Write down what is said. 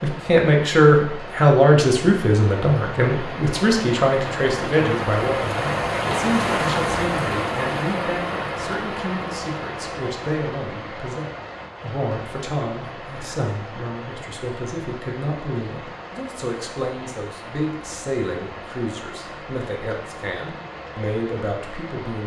I can't make sure how large this roof is in the dark, and it's risky trying to trace the edges by looking. It seems that ancient scenery can lead back certain chemical secrets which they alone possess. A warrant for Tom, my son, murmured Mr. Swift as if he could not believe it. That so explains those big sailing cruisers. Nothing else can. Made about people being